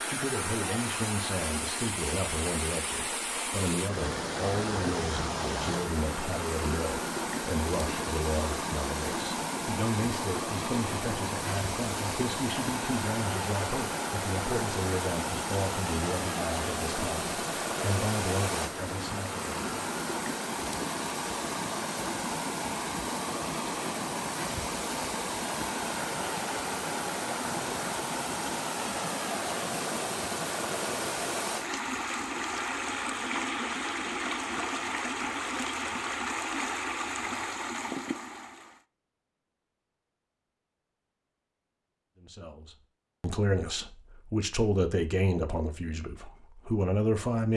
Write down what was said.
People that hate any string sound distinctly up in one direction, but in the other, all the windows are absorbed in that catalytic mill and rush to the water down the base. The young mainstay is putting professors to add that this we should be 2 grams of dry hope, but the importance of the event is far from being recognized at this time, and by the level every cycle. Themselves, clearing us, which told that they gained upon the fugitive, who in another 5 minutes